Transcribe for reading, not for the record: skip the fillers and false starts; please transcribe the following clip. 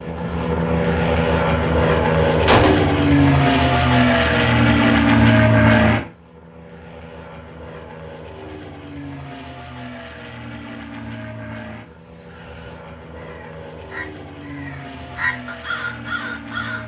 (no speech)